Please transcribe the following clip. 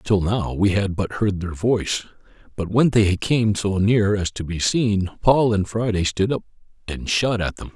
Till now we had but heard their voice. But when they came so near as to be seen, Paul and Friday stood up and shot at them.